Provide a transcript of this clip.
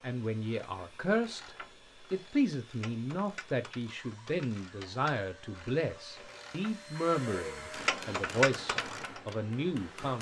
And when ye are cursed, it pleaseth me not that ye should then desire to bless. Deep murmuring and the voice of a new fountain.